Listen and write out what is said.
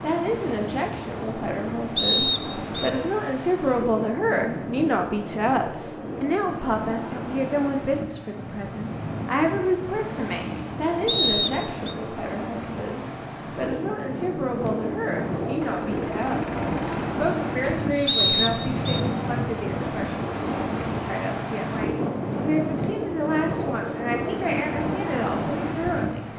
That is an objection, replied her husband, but if not insuperable to her, need not be to us. And now, papa, that we are done with business for the present, I have a request to make. That is an objection, replied her husband, but if not insuperable to her, need not be to us. He spoke very gravely, and Elsie's face reflected the expression. "Yes," cried Elsie at length, "we have examined the last one, and I think I understand it all pretty thoroughly.